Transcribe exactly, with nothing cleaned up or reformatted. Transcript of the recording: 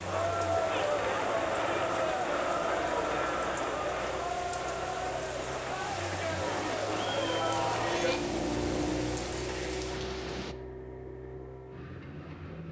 (no speech)